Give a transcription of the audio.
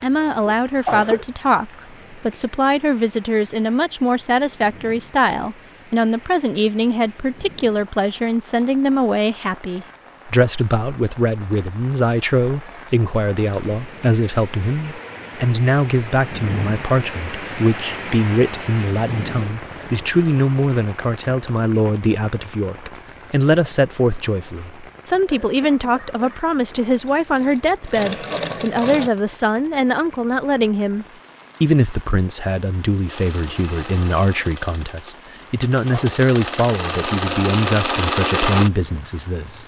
Emma allowed her father to talk, but supplied her visitors in a much more satisfactory style, and on the present evening had particular pleasure in sending them away happy. "Dressed about with red ribbons, I trow?" inquired the outlaw, as if helping him. "And now give back to me my parchment, which, being writ in the Latin tongue, is truly no more than a cartel to my lord the Abbot of York, and let us set forth joyfully." Some people even talked of a promise to his wife on her deathbed, and others of the son and the uncle not letting him. Even if the prince had unduly favored Hubert in an archery contest, it did not necessarily follow that he would be unjust in such a plain business as this.